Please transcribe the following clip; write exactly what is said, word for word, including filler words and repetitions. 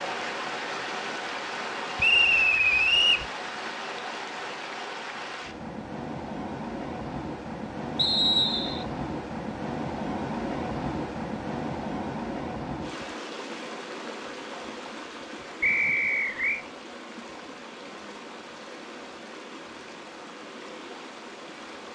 (no speech)